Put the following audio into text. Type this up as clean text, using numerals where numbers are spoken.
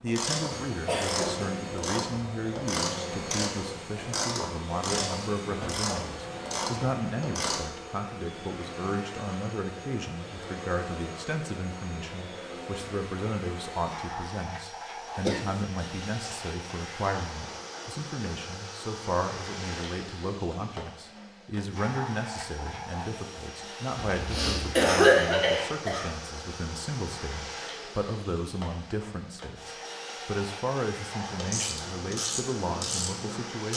The attentive reader will discern that the reasoning here used to prove the sufficiency of a moderate number of representatives does not in any respect contradict what was urged on another occasion with regard to the extensive information which the representatives ought to possess, and the time that might be necessary for acquiring it. This information, so far as it may relate to local objects, is rendered necessary and difficult, not by a difference of laws and local circumstances within a single state, but of those among different states. But as far as this information relates to the laws and local situations